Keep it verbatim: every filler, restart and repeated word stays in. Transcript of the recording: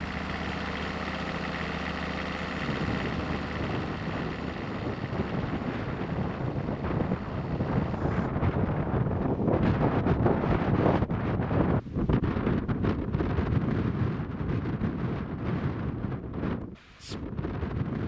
(no speech)